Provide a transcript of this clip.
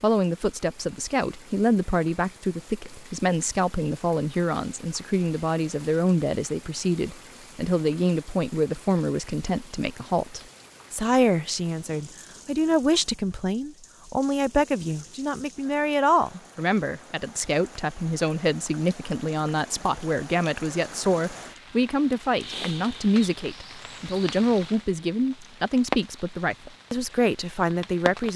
Following the footsteps of the scout, he led the party back through the thicket, his men scalping the fallen Hurons and secreting the bodies of their own dead as they proceeded, until they gained a point where the former was content to make a halt. "Sire," she answered, "I do not wish to complain. Only I beg of you, do not make me merry at all." "Remember," added the scout, tapping his own head significantly on that spot where Gamut was yet sore, "we come to fight, and not to musicate. Until the general whoop is given, nothing speaks but the rifle." It was great to find that they represented